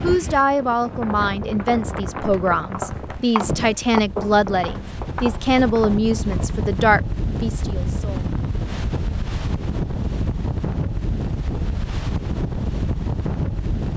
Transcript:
Whose diabolical mind invents these pogroms, these titanic bloodletting, these cannibal amusements for the dark, bestial soul?